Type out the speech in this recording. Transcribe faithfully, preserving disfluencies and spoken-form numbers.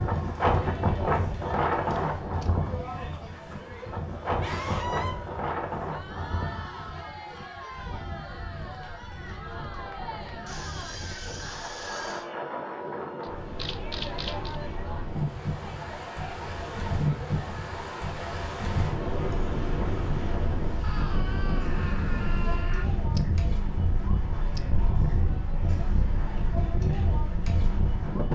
(no speech)